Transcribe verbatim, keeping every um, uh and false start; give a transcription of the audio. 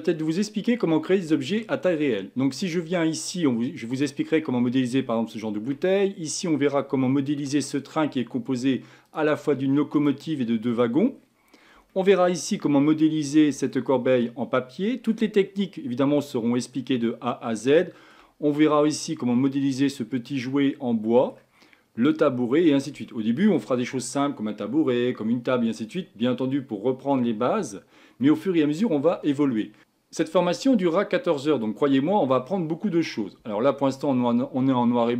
Peut-être vous expliquer comment créer des objets à taille réelle. Donc si je viens ici, on vous, je vous expliquerai comment modéliser par exemple ce genre de bouteille. Ici on verra comment modéliser ce train qui est composé à la fois d'une locomotive et de deux wagons. On verra ici comment modéliser cette corbeille en papier. Toutes les techniques évidemment seront expliquées de A à Z. On verra ici comment modéliser ce petit jouet en bois, le tabouret et ainsi de suite. Au début on fera des choses simples comme un tabouret, comme une table et ainsi de suite, bien entendu pour reprendre les bases. Mais au fur et à mesure on va évoluer. Cette formation durera quatorze heures, donc croyez-moi, on va apprendre beaucoup de choses. Alors là, pour l'instant, on est en noir et blanc.